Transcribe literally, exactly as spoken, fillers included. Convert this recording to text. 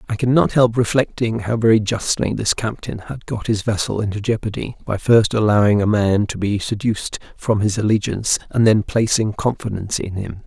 I cannot help reflecting how very justly this captain had got his vessel into jeopardy by first allowing a man to be seduced from his allegiance and then placing confidence in him.